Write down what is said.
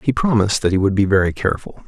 He promised that he would be very careful.